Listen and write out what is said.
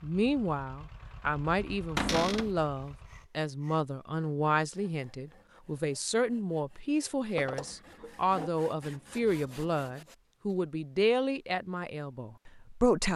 Meanwhile, I might even fall in love, as Mother unwisely hinted, with a certain more peaceful heiress, although of inferior blood, who would be daily at my elbow. Brotow,